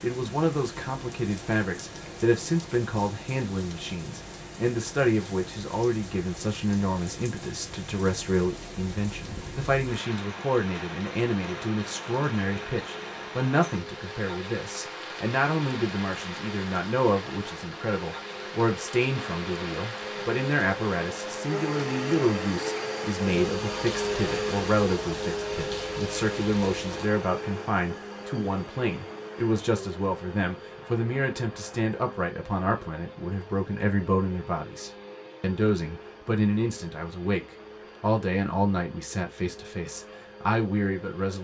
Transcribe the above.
It was one of those complicated fabrics that have since been called handling machines, and the study of which has already given such an enormous impetus to terrestrial invention. The fighting machines were coordinated and animated to an extraordinary pitch, but nothing to compare with this. And not only did the Martians either not know of, which is incredible, or abstain from the wheel, but in their apparatus singularly little use is made of the fixed pivot, or relatively fixed pivot, with circular motions thereabout confined to one plane. It was just as well for them, for the mere attempt to stand upright upon our planet would have broken every bone in their bodies. And dozing, but in an instant I was awake. All day and all night we sat face to face, I weary but resolute.